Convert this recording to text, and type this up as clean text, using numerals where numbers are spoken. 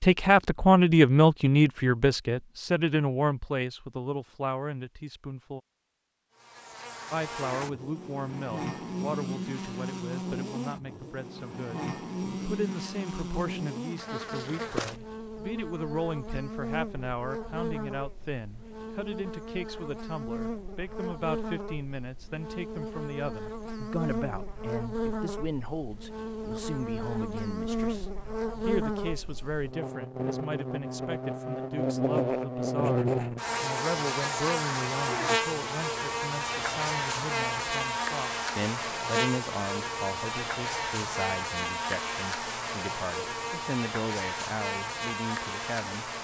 Take half the quantity of milk you need for your biscuit, set it in a warm place with a little flour and a teaspoonful of flour with lukewarm milk. Water will do to wet it with, but it will not make the bread so good. Put in the same proportion of yeast as for wheat bread. Beat it with a rolling pin for half an hour, pounding it out thin. Cut it into cakes with a tumbler. Bake them about 15 minutes, then take them from the oven. We've gone about, and if this wind holds, you'll soon be home again, mistress. Here the case was very different, as might have been expected from the Duke's love of the bazaar, and the revel went whirlingly on until at length there commenced the sounding of midnight upon the clock. Then, letting his arms fall hopelessly to his sides in dejection, he departed. Just in the doorway of the alley leading to the cabin,